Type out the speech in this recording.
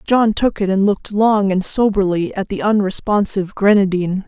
John took it and looked long and soberly at the unresponsive grenadine.